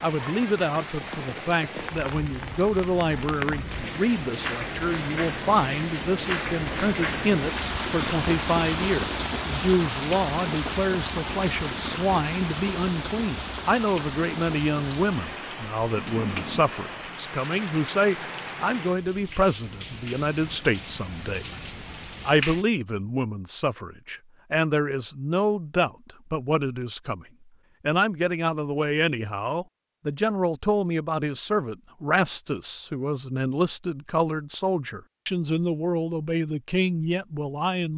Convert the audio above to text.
I would leave it out, but for the fact that when you go to the library to read this lecture, you will find this has been printed in it for 25 years. Jewish law declares the flesh of swine to be unclean. I know of a great many young women, now that women's suffrage is coming, who say, I'm going to be president of the United States someday. I believe in women's suffrage, and there is no doubt but what it is coming. And I'm getting out of the way anyhow. The general told me about his servant, Rastus, who was an enlisted colored soldier. In the world obey the king, yet will I and